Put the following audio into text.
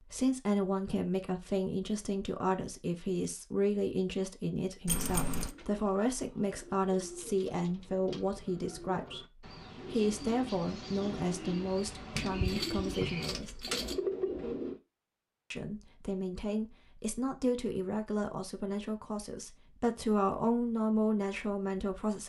since anyone can make a thing interesting to others if he is really interested in it himself. The thoracic makes others see and feel what he describes. He is therefore known as the most charming conversationalist. They maintain is not due to irregular or supernatural causes, but to our own normal natural mental processes.